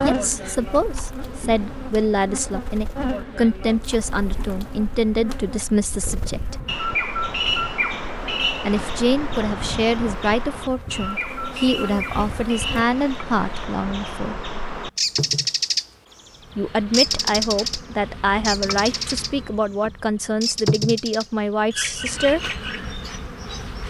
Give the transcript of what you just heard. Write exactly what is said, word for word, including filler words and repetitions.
Yes, suppose, said Will Ladislaw in a contemptuous undertone intended to dismiss the subject. And if Jane could have shared his brighter fortune, he would have offered his hand and heart long before. You admit, I hope, that I have a right to speak about what concerns the dignity of my wife's sister?